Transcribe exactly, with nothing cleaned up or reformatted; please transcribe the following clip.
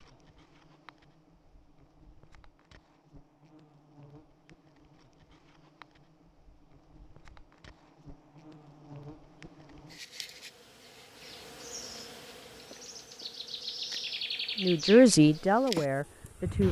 New Jersey, Delaware, the two